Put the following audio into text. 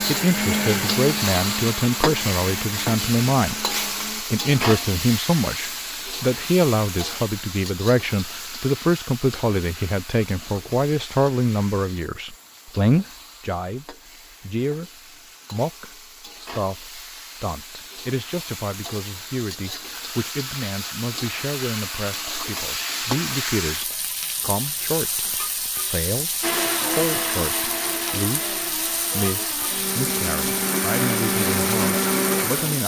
It interested the great man to attend personally to the San Tome mine. It interested him so much that he allowed this hobby to give a direction to the first complete holiday he had taken for quite a startling number of years. Fling, jibe, jeer, mock, scoff, taunt. It is justified because of the purity which it demands must be shared with an oppressed people. Be defeated. Come short. Fail. Fall short. Lose. Miss. Miscarry. Riding with the horse. Buttoning